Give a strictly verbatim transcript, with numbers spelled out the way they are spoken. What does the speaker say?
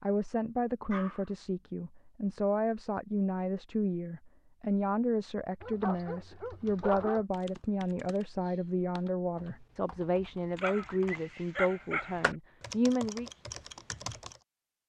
I was sent by the queen for to seek you, and so I have sought you nigh this two year. And yonder is Sir Ector de Maris, your brother abideth me on the other side of the yonder water. This observation in a very grievous and doleful tone. Newman reached